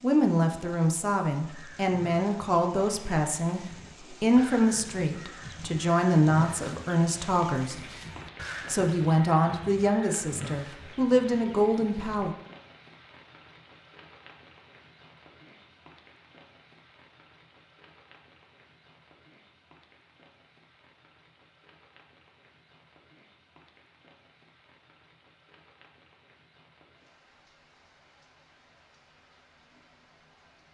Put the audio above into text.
Women left the room sobbing, and men called those passing in from the street to join the knots of earnest talkers. So he went on to the youngest sister, who lived in a golden palace.